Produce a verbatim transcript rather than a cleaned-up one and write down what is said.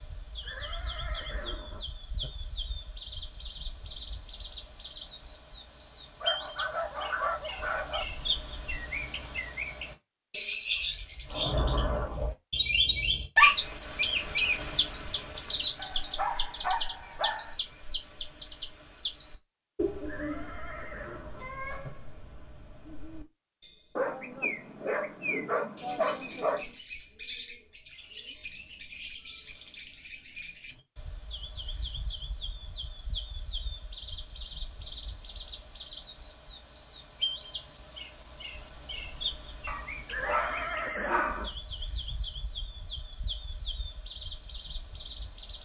(no speech)